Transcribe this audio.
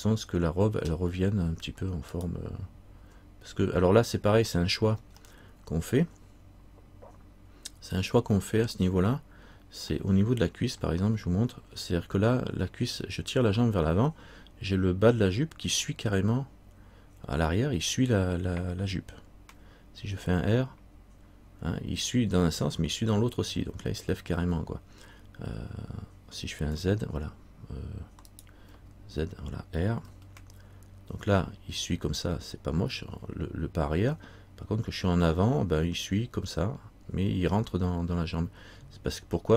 sens que la robe elle revienne un petit peu en forme parce que alors là c'est pareil, c'est un choix qu'on fait, à ce niveau là, c'est au niveau de la cuisse par exemple, je vous montre, c'est à dire que là la cuisse, je tire la jambe vers l'avant, j'ai le bas de la jupe qui suit carrément à l'arrière, il suit la jupe. Si je fais un R, hein, il suit dans un sens mais il suit dans l'autre aussi, donc là il se lève carrément quoi. Si je fais un Z, voilà, Z, voilà, R, donc là il suit comme ça, c'est pas moche, le pas arrière. Par contre que je suis en avant, ben, il suit comme ça, mais il rentre dans la jambe. C'est parce que pourquoi?